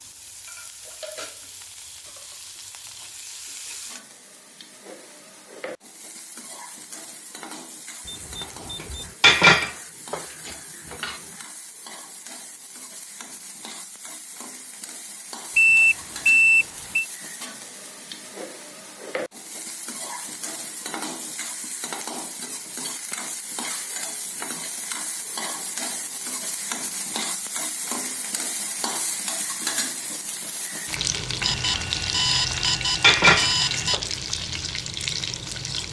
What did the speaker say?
(no speech)